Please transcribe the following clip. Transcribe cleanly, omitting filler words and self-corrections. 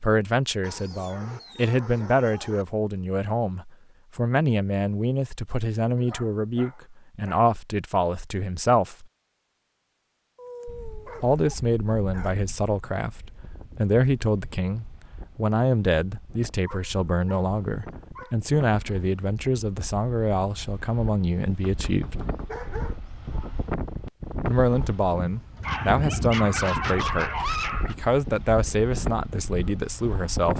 "Peradventure," said Balin, "it had been better to have holden you at home. For many a man weeneth to put his enemy to a rebuke, and oft it falleth to himself." All this made Merlin by his subtle craft, and there he told the king, "When I am dead, these tapers shall burn no longer, and soon after the adventures of the Sangreal shall come among you and be achieved." And Merlin to Balin, "Thou hast done thyself great hurt, because that thou savest not this lady that slew herself,